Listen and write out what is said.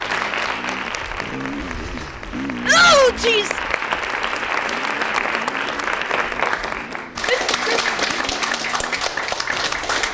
Oh, jeez!